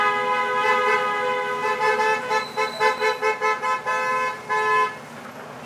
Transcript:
(no speech)